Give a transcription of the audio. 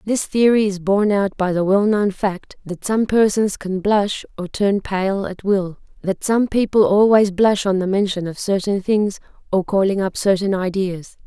This theory is borne out by the well-known fact that some persons can blush or turn pale at will, that some people always blush on the mention of certain things or calling up certain ideas.